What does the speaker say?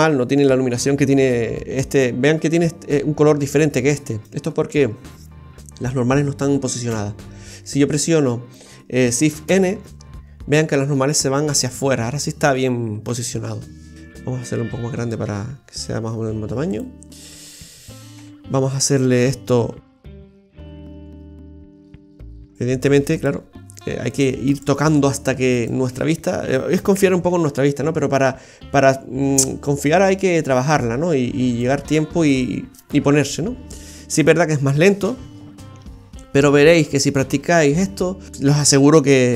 no tiene la iluminación que tiene este. Vean que tiene un color diferente que este. Esto es porque las normales no están posicionadas. Si yo presiono Shift N, vean que las normales se van hacia afuera. Ahora sí está bien posicionado. Vamos a hacerlo un poco más grande para que sea más o menos del mismo tamaño. Vamos a hacerle esto. Evidentemente, claro, hay que ir tocando hasta que nuestra vista... es confiar un poco en nuestra vista, ¿no? Pero para confiar hay que trabajarla, ¿no? Y llegar tiempo y ponerse, ¿no? Sí es verdad que es más lento, pero veréis que si practicáis esto, los aseguro que